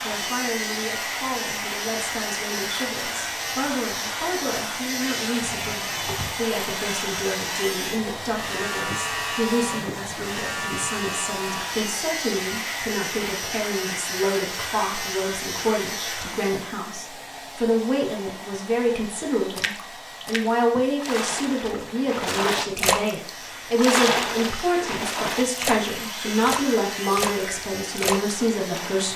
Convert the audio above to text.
And finally, when we get to pollen, the red starts radiosugars. Barbara, you're not recently. We have the first observatory in Dr. Reynolds. He recently asked me that his son is 7. They certainly cannot be carrying this load of cloth, ropes, and cordage to Granite House, for the weight of it was very considerable, and while waiting for a suitable vehicle in which to convey it, it was of importance that this treasure should not be left longer exposed to the mercies of the first